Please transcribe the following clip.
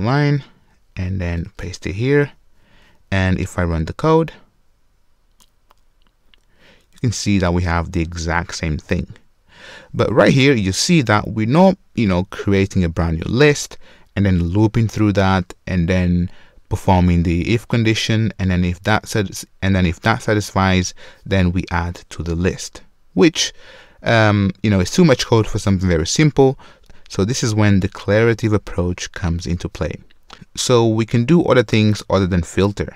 line and then paste it here. And if I run the code, you can see that we have the exact same thing. But right here, you see that we're not, creating a brand new list and then looping through that and then performing the if condition, and then if that satisfies, then we add to the list, which is too much code for something very simple. So this is when the declarative approach comes into play. So we can do other things other than filter.